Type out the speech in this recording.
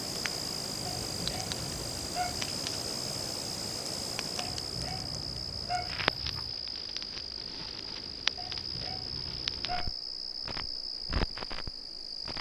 (no speech)